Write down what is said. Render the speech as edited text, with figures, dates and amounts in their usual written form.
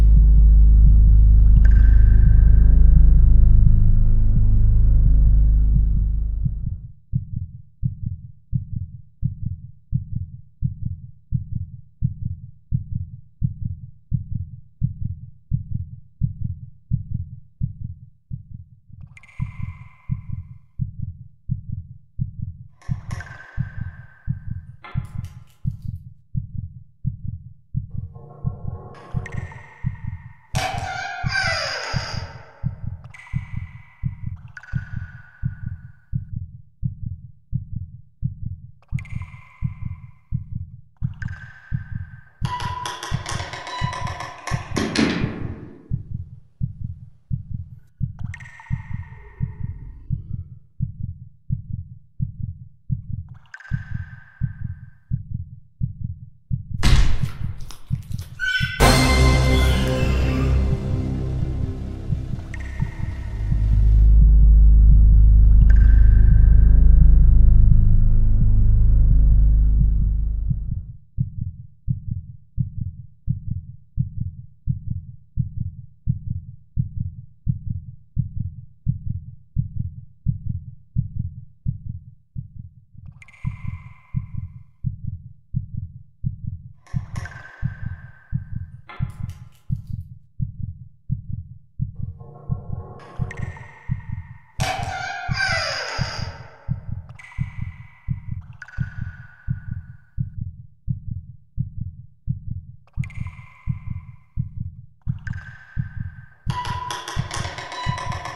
(no speech)